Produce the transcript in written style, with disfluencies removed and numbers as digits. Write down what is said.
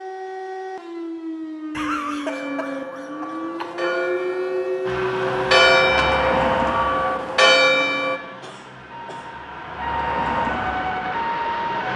(no speech)